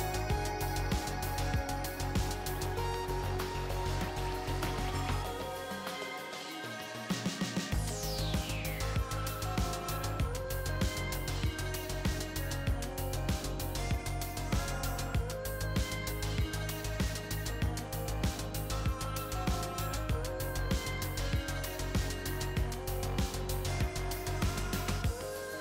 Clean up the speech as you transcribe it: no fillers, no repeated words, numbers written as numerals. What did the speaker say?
(no speech)